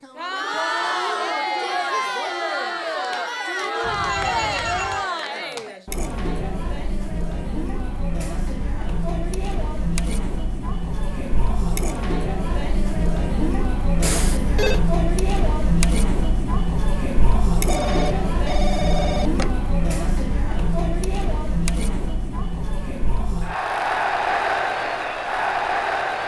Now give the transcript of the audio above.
(no speech)